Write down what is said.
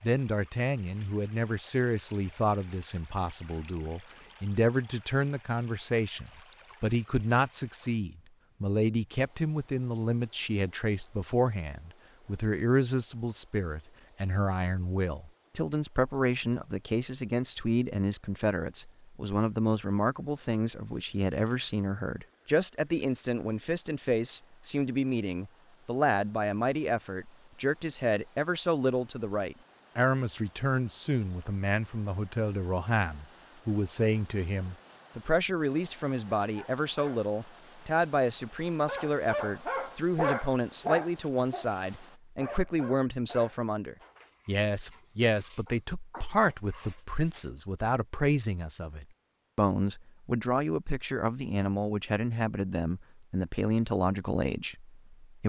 Then D'Artagnan, who had never seriously thought of this impossible duel, endeavored to turn the conversation, but he could not succeed. Milady kept him within the limits she had traced beforehand, with her irresistible spirit and her iron will. Tilden's preparation of the cases against Tweed and his confederates was one of the most remarkable things of which he had ever seen or heard. Just at the instant when fist and face seemed to be meeting, the lad, by a mighty effort, jerked his head ever so little to the right. Aramis returned soon with a man from the Hôtel de Rohan, who was saying to him, the pressure released from his body ever so little, Tad, by a supreme muscular effort, threw his opponent slightly to one side and quickly wormed himself from under. Yes, but they took part with the princes without apprising us of it. Bones would draw you a picture of the animal which had inhabited them in the paleontological age.